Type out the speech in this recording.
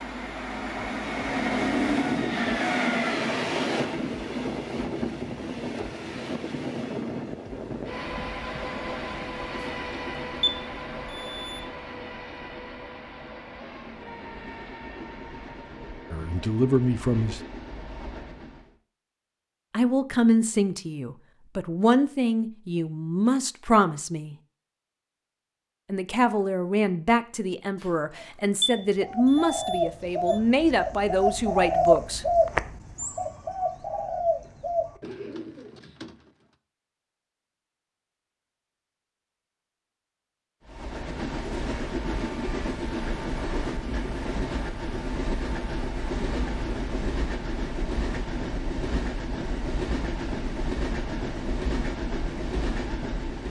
And deliver me from his... I will come and sing to you, but one thing you must promise me. And the cavalier ran back to the emperor and said that it must be a fable made up by those who write books.